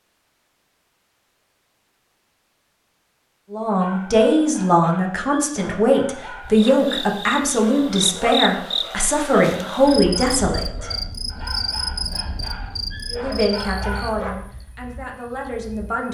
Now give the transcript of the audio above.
Long, days long, a constant weight, the yoke of absolute despair, a suffering wholly desolate. You've been Captain Holligan, and that the letters in the bundle